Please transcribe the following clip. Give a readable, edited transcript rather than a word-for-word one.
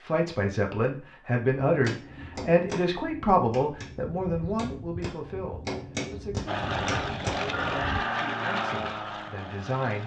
flights by Zeppelin have been uttered, and it is quite probable that more than one will be fulfilled. But success than design